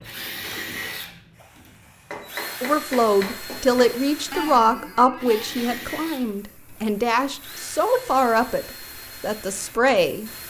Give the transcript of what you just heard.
overflowed till it reached the rock up which he had climbed, and dashed so far up it that the spray